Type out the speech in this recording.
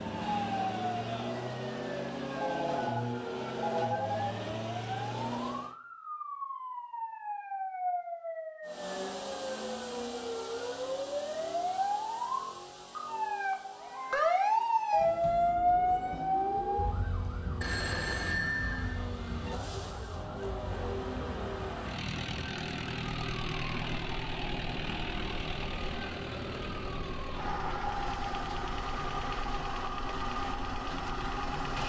(no speech)